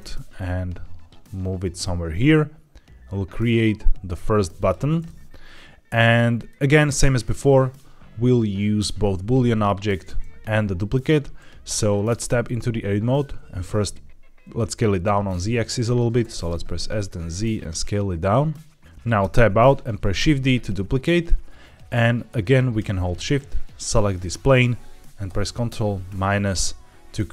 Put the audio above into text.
and move it somewhere here. We'll create the first button, and again, same as before, we'll use both Boolean object and the duplicate. So let's tap into the edit mode, and first let's scale it down on Z-axis a little bit. So let's press S then Z and scale it down. Now tab out and press Shift D to duplicate, and again we can hold Shift, select this plane and press Ctrl- to